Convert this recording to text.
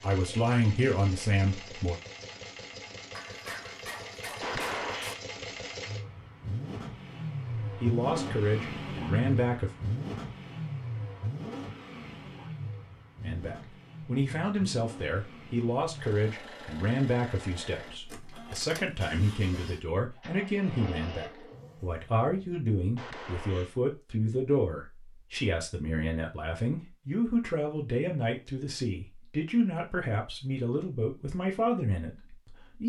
I was lying here on the sand. More. He lost courage and ran back and back. When he found himself there, he lost courage and ran back a few steps. A second time he came to the door, and again he ran back. "What are you doing with your foot through the door?" she asked the marionette, laughing. "You who travel day and night through the sea, did you not perhaps meet a little boat with my father in it?"